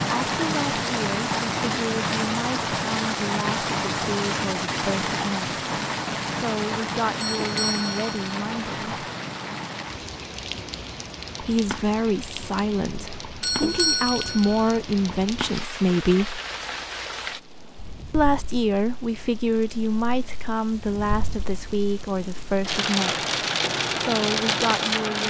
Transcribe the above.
After that year, I figured we might plan to last a day for the first night. So we got your room ready Monday. He's very silent, thinking out more inventions maybe. Last year, we figured you might come the last of this week or the first of next. So we got your room